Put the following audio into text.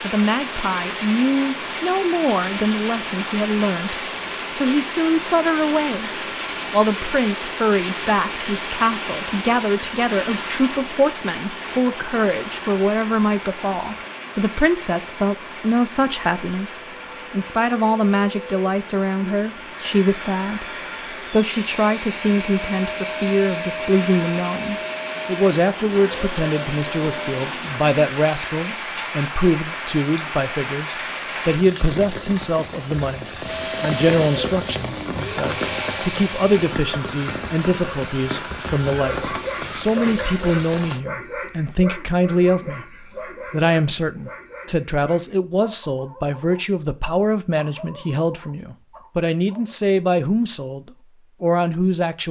But the magpie knew no more than the lesson he had learned, so he soon fluttered away, while the prince hurried back to his castle to gather together a troop of horsemen full of courage for whatever might befall. But the princess felt no such happiness. In spite of all the magic delights around her, she was sad, though she tried to seem content for fear of displeasing the gnome. It was afterwards pretended to Mr. Wickfield by that rascal, and proved, too, by figures, that he had possessed himself of the money, on general instructions, he said, to keep other deficiencies and difficulties from the light. So many people know me here, and think kindly of me, that I am certain, said Traddles, it was sold by virtue of the power of management he held from you. But I needn't say by whom sold, or on whose actual